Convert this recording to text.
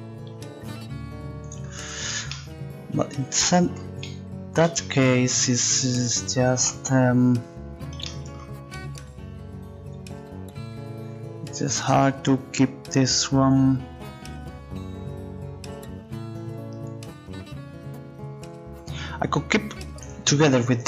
But in that case, this is just it's hard to keep this one. I could keep together with